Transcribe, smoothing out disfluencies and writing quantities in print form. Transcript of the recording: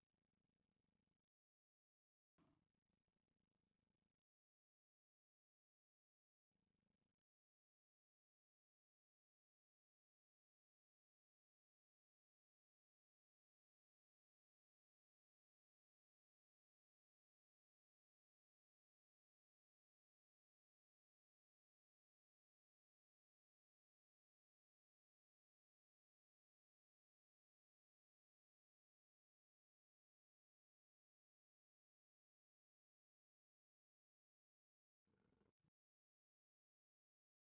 (no speech)